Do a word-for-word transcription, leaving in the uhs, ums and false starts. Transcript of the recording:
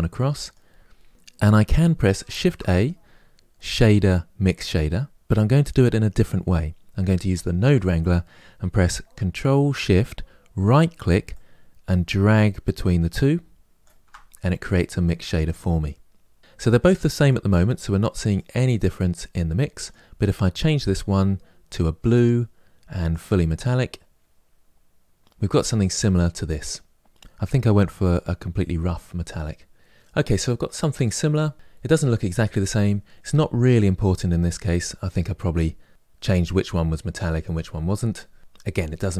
across, and I can press Shift A, Shader, Mix Shader, but I'm going to do it in a different way. I'm going to use the Node Wrangler and press Control Shift, right click, and drag between the two, and it creates a mix shader for me. So they're both the same at the moment, so we're not seeing any difference in the mix, but if I change this one to a blue and fully metallic, we've got something similar to this. I think I went for a completely rough metallic. Okay, so I've got something similar. It doesn't look exactly the same. It's not really important in this case. I think I probably changed which one was metallic and which one wasn't. Again, it doesn't